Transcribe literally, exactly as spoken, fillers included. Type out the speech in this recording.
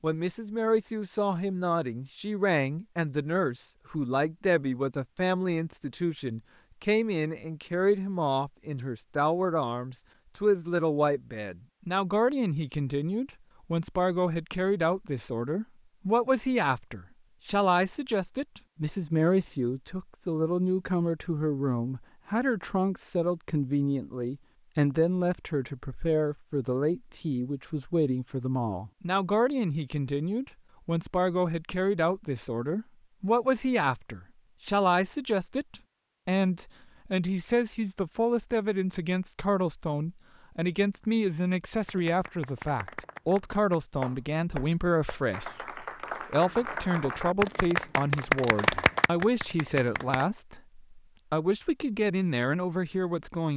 When Missus Merrithew saw him nodding, she rang, and the nurse, who, like Debby, was a family institution, came in and carried him off in her stalwart arms to his little white bed. "Now, guardian," he continued, when Spargo had carried out this order, "what was he after? Shall I suggest it?" Missus Merrithew took the little newcomer to her room, had her trunk settled conveniently, and then left her to prepare for the late tea which was waiting for them all. "Now, guardian," he continued, when Spargo had carried out this order, "what was he after? Shall I suggest it? And and he says he's the fullest evidence against Cardlestone, and against me as an accessory after the fact." Old Cardlestone began to whimper afresh. Elphick turned a troubled face on his ward. "I wish," he said at last, "I wish we could get in there and overhear what's going